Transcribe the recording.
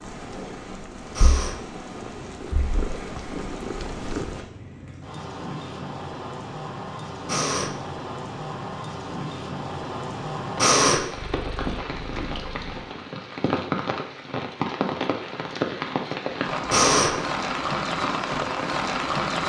(no speech)